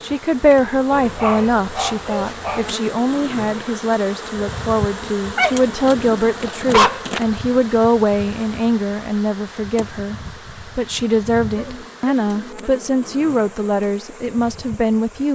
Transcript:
She could bear her life well enough, she thought, if she only had his letters to look forward to. She would tell Gilbert the truth, and he would go away in anger and never forgive her. But she deserved it. "Anna, but since you wrote the letters, it must have been with you